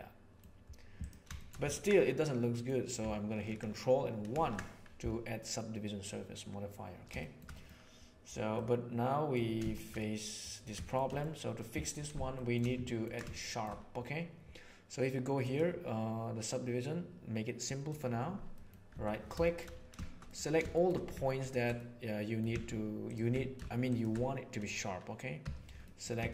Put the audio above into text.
But still, it doesn't look good, so I'm going to hit Control and 1 to add subdivision surface modifier. Okay. So, but now we face this problem. So to fix this one, we need to add sharp. Okay. So if you go here, the subdivision, make it simple for now. Right click, select all the points that you want it to be sharp. Okay. Select